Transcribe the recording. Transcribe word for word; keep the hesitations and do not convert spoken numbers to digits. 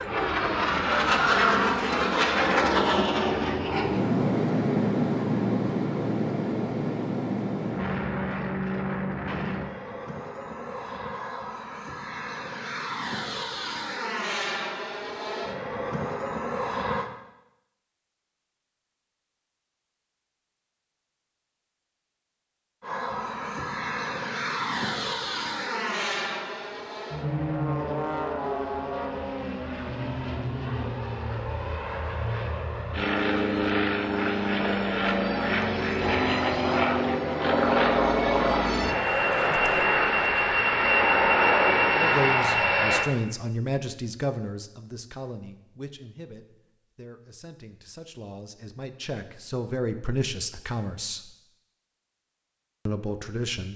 Restraints on your Majesty's governors of this colony, which inhibit their assenting to such laws as might check so very pernicious a commerce. Tradition